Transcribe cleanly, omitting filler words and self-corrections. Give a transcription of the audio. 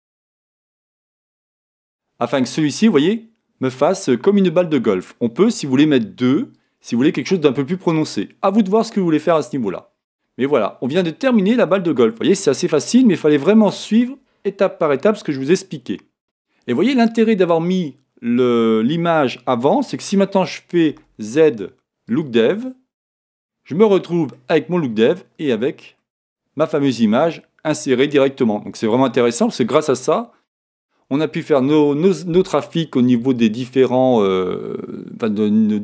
Afin que celui-ci, vous voyez, me fasse comme une balle de golf. On peut, si vous voulez, mettre 2, si vous voulez quelque chose d'un peu plus prononcé. À vous de voir ce que vous voulez faire à ce niveau-là. Mais voilà, on vient de terminer la balle de golf. Vous voyez, c'est assez facile, mais il fallait vraiment suivre étape par étape ce que je vous ai expliqué. Et vous voyez, l'intérêt d'avoir mis l'image avant, c'est que si maintenant je fais Z look dev, je me retrouve avec mon look dev et avec ma fameuse image insérée directement. Donc c'est vraiment intéressant parce que grâce à ça, on a pu faire nos trafics au niveau des différents